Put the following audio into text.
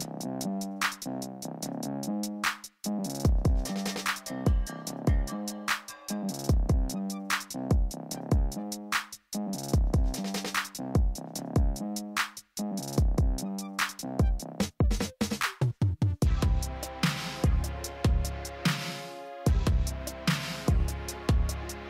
(no speech)